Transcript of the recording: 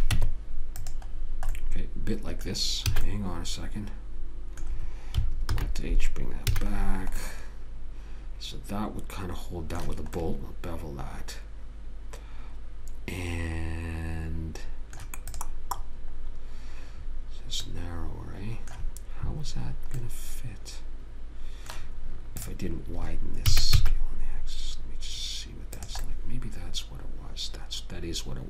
Okay, a bit like this. Hang on a second. Let H bring that back. So that would kind of hold that with a bolt. We'll bevel that. And just narrower, eh? How is that going to fit? If I didn't widen this scale on the axis, let me just see what that's like. Maybe that's what it was. That is what it